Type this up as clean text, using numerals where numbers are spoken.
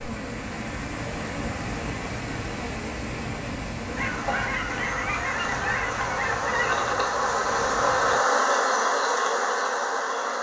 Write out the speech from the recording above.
(no speech)